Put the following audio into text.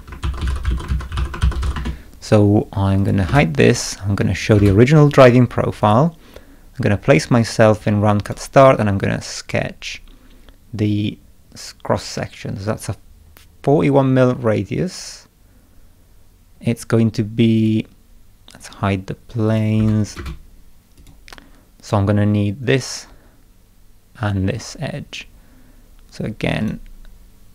So I'm going to hide this. I'm going to show the original driving profile. I'm going to place myself in round cut start, and I'm going to sketch the cross section. So that's a 41mm radius. It's going to be, let's hide the planes. So I'm going to need this and this edge. So again,